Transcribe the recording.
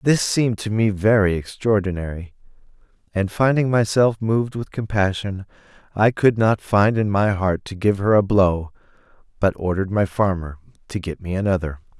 This seemed to me very extraordinary, and finding myself moved with compassion, I could not find in my heart to give her a blow, but ordered my farmer to get me another.